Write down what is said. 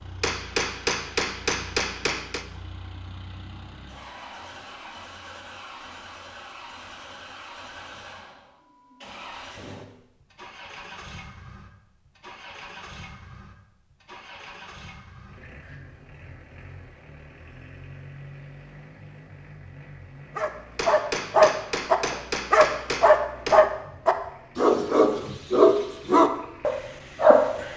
(no speech)